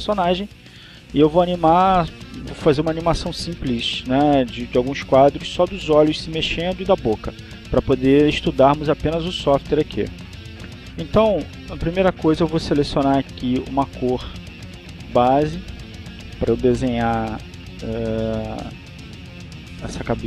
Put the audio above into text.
personagem e eu vou fazer uma animação simples, né, de alguns quadros só dos olhos se mexendo e da boca, para poder estudarmos apenas o software aqui. Então, a primeira coisa eu vou selecionar aqui uma cor base para eu desenhar essa cabeça.